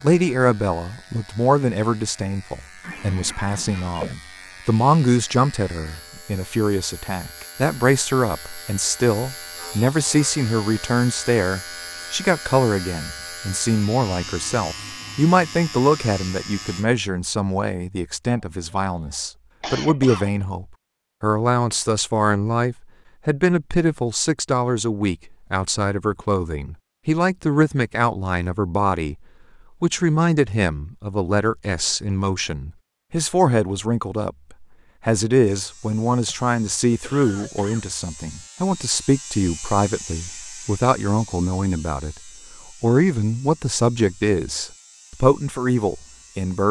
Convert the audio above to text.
Lady Arabella looked more than ever disdainful and was passing on. The mongoose jumped at her in a furious attack. That braced her up, and still, never ceasing her return stare, she got color again and seemed more like herself. You might think the look had him that you could measure in some way the extent of his vileness, but it would be a vain hope. Her allowance thus far in life had been a pitiful $6 a week outside of her clothing. He liked the rhythmic outline of her body, which reminded him of a letter S in motion. His forehead was wrinkled up, as it is when one is trying to see through or into something. I want to speak to you privately, without your uncle knowing about it, or even what the subject is. Potent for evil, in